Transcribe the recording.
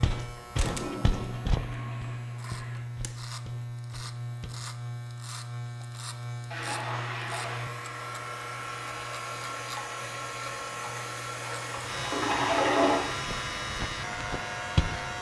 (no speech)